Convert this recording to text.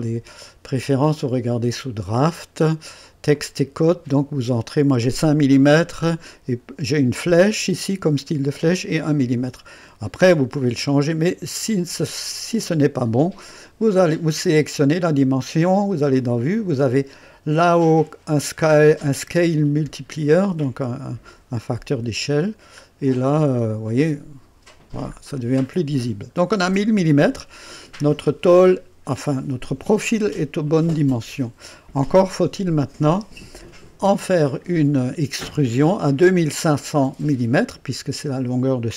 Des préférences, vous regardez sous draft, texte et code, donc vous entrez, moi j'ai 5 mm, et j'ai une flèche ici comme style de flèche et 1 mm. Après vous pouvez le changer, mais si ce n'est pas bon, vous sélectionnez la dimension, vous allez dans Vue, vous avez là-haut un scale multiplier, donc un facteur d'échelle, et là, vous voyez, voilà, ça devient plus lisible. Donc on a 1000 mm, notre tôle, enfin notre profil est aux bonnes dimensions. Encore faut-il maintenant en faire une extrusion à 2500 mm, puisque c'est la longueur de